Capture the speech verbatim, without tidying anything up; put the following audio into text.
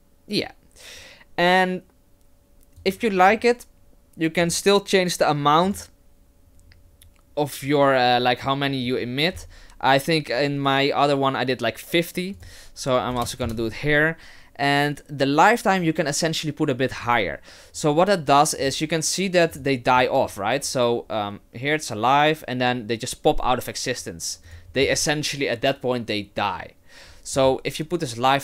Yeah. And if you like it, you can still change the amount of your, uh, like how many you emit. I think in my other one I did like fifty, so I'm also gonna do it here. And the lifetime you can essentially put a bit higher. So what it does is you can see that they die off, right? So um, here it's alive and then they just pop out of existence. They essentially at that point they die. So if you put this life